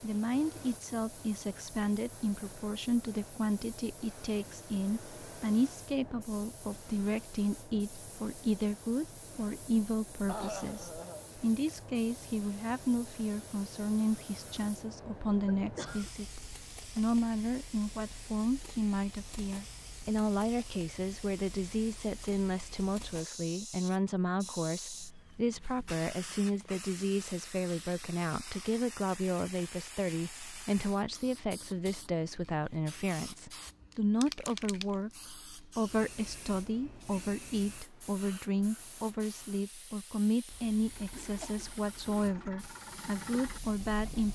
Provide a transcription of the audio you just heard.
The mind itself is expanded in proportion to the quantity it takes in and is capable of directing it for either good or evil purposes. In this case, he will have no fear concerning his chances upon the next visit, no matter in what form he might appear. In all lighter cases where the disease sets in less tumultuously and runs a mild course, it is proper, as soon as the disease has fairly broken out, to give a globule of Apis 30 and to watch the effects of this dose without interference. Do not overwork, overstudy, overeat, overdrink, oversleep, or commit any excesses whatsoever, a good or bad